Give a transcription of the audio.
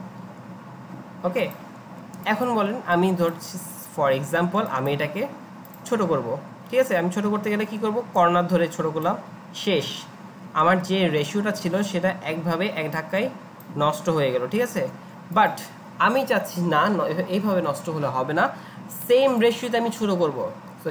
ওকে, এখন বলেন আমি ধরছি ফর এক্সাম্পল আমি এটাকে ছোট করব, ঠিক আছে। আমি ছোট করতে গেলে কি করব, কর্নার ধরে ছোট করলাম, শেষ আমার যে রেশিওটা ছিল সেটা একভাবে এক ধাক্কায় নষ্ট হয়ে গেল, ঠিক আছে। বাট আমি চাচ্ছি না এইভাবে নষ্ট হলে হবে না, সেম রেশিওতে আমি ছোট করব।